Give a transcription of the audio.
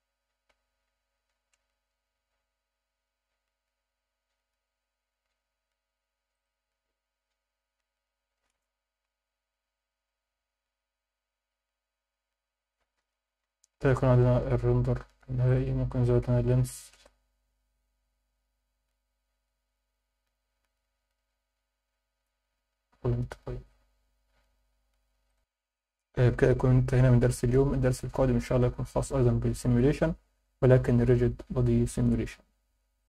يكون عندنا الرندر النهائي، ممكن نزود هنا اللينس بكده يكون انتهينا من درس اليوم. الدرس القادم ان شاء الله يكون خاص ايضا بالسيميوليشن ولكن الريجيد بودي سيميوليشن.